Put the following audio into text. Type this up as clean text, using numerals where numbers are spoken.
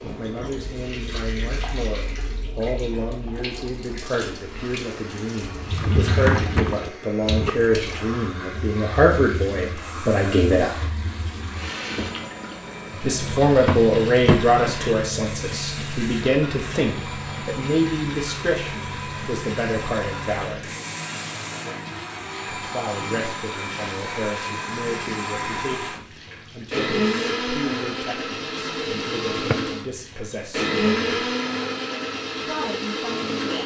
My mother's hand in mine once more. All the long years we had been parted appeared like a dream. It was hard to give up the long-cherished dream of being a Harvard boy, but I gave it up. This formidable array brought us to our senses. We began to think that maybe discretion was the better part of valor. A cloud rested on General Harrison's military reputation until his superior tactics enabled him to dispossess the enemy.